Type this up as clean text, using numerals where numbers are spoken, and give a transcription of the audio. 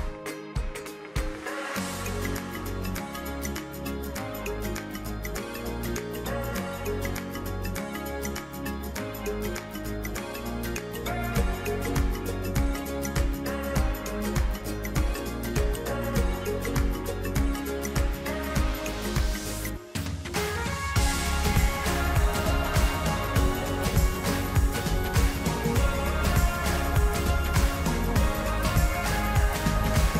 (no speech)